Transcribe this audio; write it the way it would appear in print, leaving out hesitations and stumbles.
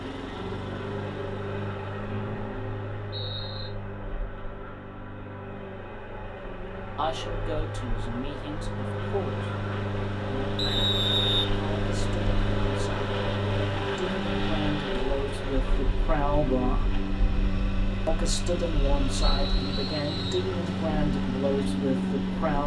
I shall go to the meetings of court. I stood up outside the crowd. August stood on one side and began digging the ground and blows with the crowd.